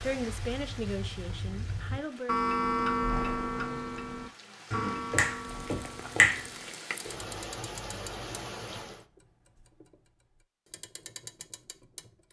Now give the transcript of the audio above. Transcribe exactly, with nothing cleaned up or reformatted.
During the Spanish negotiation, Heidelberg...